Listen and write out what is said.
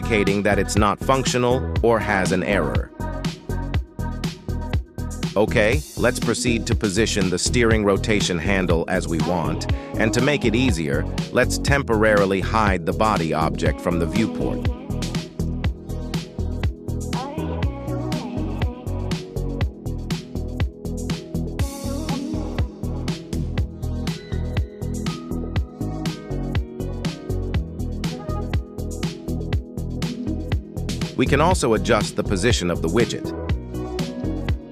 indicating that it's not functional or has an error. Okay, let's proceed to position the steering rotation handle as we want, and to make it easier, let's temporarily hide the body object from the viewport. We can also adjust the position of the widget.